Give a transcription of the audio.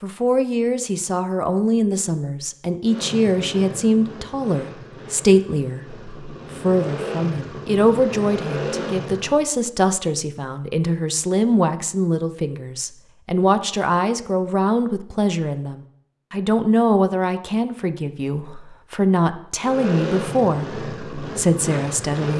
For 4 years, he saw her only in the summers, and each year she had seemed taller, statelier, further from him. It overjoyed him to give the choicest dusters he found into her slim, waxen little fingers, and watched her eyes grow round with pleasure in them. "I don't know whether I can forgive you for not telling me before," said Sarah steadily.